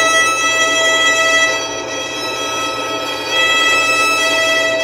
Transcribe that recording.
(no speech)